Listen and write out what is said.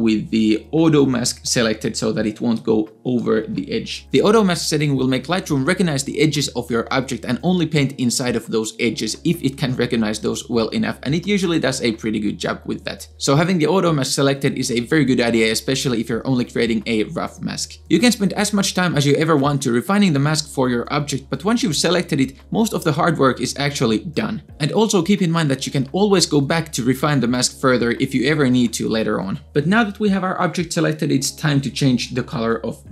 with the auto mask selected so that it won't go over the edge. The auto mask setting will make Lightroom recognize the edges of your object and only paint inside of those edges if it can recognize those well enough, and it usually does a pretty good job with that. So having the auto mask selected is a very good idea, especially if you're only creating a rough mask. You can spend as much time as you ever want to refining the mask for your object, but once you've selected it, most of the hard work is actually done. And also keep in mind that you can always go back to refine the mask further if you ever need to later on. But now that we have our object selected, it's time to change the color of